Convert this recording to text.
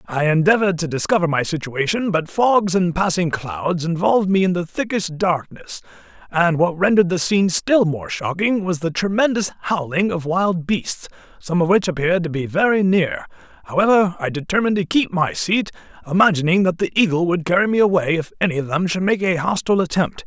I endeavoured to discover my situation, but fogs and passing clouds involved me in the thickest darkness, and what rendered the scene still more shocking was the tremendous howling of wild beasts, some of which appeared to be very near. However, I determined to keep my seat, imagining that the eagle would carry me away if any of them should make a hostile attempt.